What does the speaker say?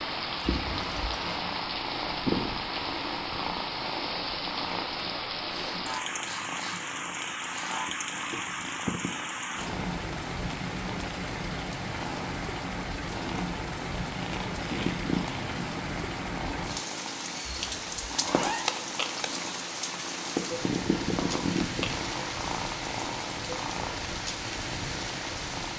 (no speech)